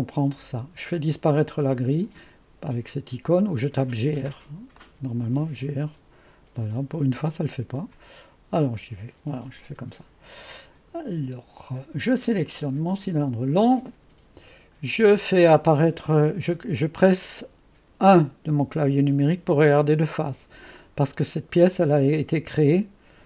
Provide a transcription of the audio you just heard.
Comprendre ça. Je fais disparaître la grille avec cette icône où je tape GR. Normalement GR. Voilà, pour une fois ça le fait pas. Alors j'y vais. Voilà, je fais comme ça. Alors je sélectionne mon cylindre long. Je fais apparaître. Je presse 1 de mon clavier numérique pour regarder de face. Parce que cette pièce elle a été créée